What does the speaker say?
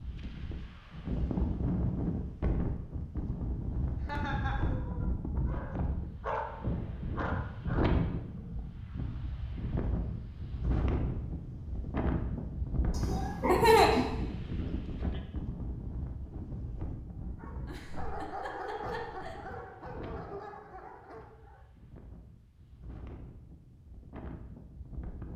(no speech)